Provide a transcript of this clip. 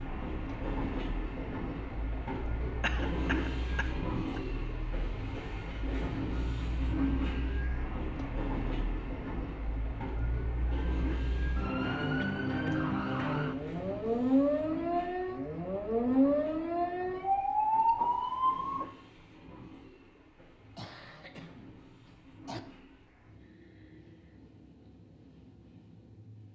(no speech)